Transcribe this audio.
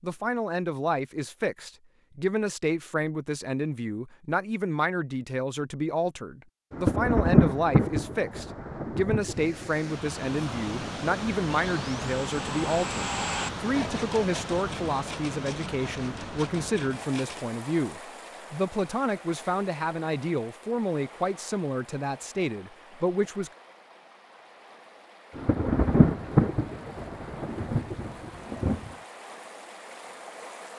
The final end of life is fixed. Given a state framed with this end in view, not even minor details are to be altered. The final end of life is fixed. Given a state framed with this end in view, not even minor details are to be altered. 3 typical historic philosophies of education were considered from this point of view. The Platonic was found to have an ideal formally quite similar to that stated, but which was